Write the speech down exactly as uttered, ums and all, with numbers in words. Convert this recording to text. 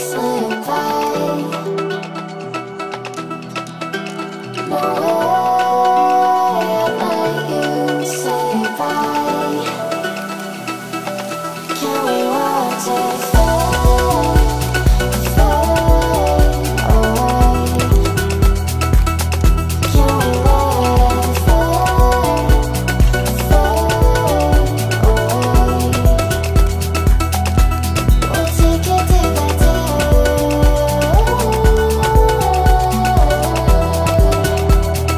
(no speech)